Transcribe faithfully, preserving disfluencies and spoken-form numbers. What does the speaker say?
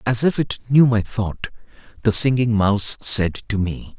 As if it knew my thought, the Singing Mouse said to me,